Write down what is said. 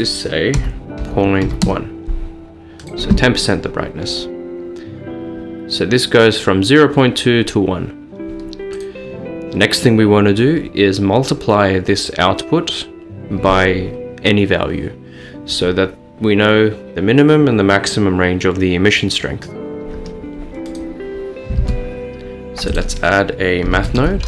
Just say 0.1. So 10% the brightness. So this goes from 0.2 to 1. Next thing we want to do is multiply this output by any value so that we know the minimum and the maximum range of the emission strength. So let's add a math node.